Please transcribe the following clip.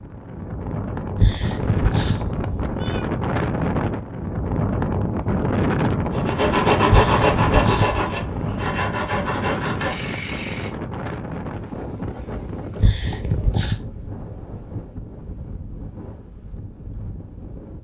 (no speech)